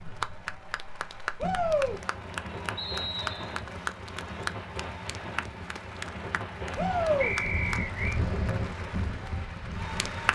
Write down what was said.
(no speech)